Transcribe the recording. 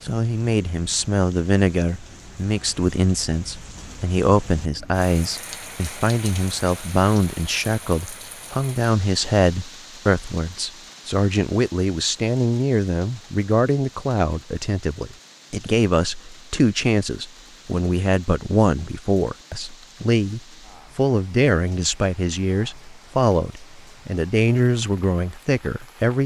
So he made him smell the vinegar mixed with incense, and he opened his eyes, and finding himself bound and shackled, hung down his head earthwards. Sergeant Whitley was standing near them, regarding the cloud attentively. It gave us 2 chances, when we had but 1 before us. Lee, full of daring despite his years, followed, and the dangers were growing thicker every